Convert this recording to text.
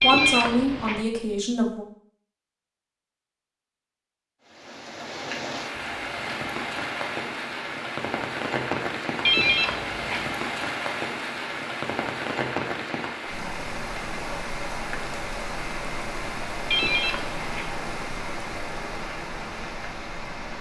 once only on the occasion of